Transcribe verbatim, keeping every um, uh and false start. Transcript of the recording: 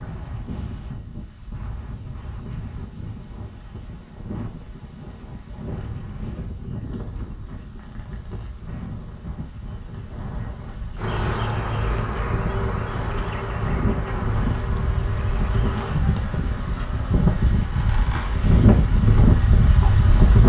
(no speech)